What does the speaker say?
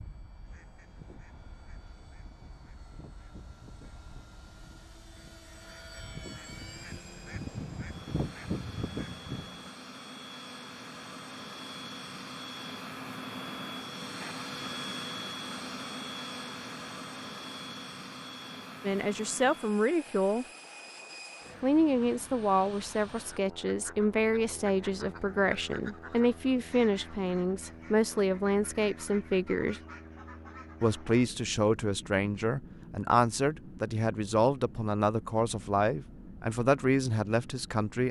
And as yourself from ridicule, leaning against the wall were several sketches in various stages of progression, and a few finished paintings, mostly of landscapes and figures. Was pleased to show to a stranger, and answered that he had resolved upon another course of life, and for that reason had left his country